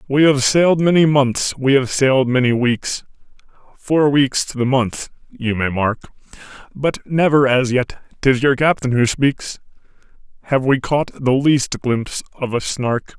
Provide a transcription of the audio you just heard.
We have sailed many months, we have sailed many weeks. 4 weeks to the month, you may mark. But never as yet, 'tis your captain who speaks. Have we caught the least glimpse of a snark?